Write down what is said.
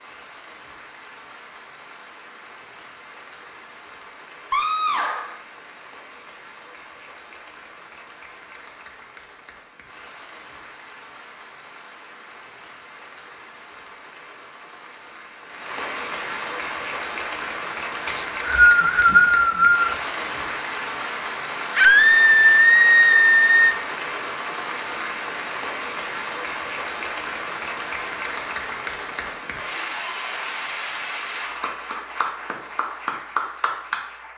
(no speech)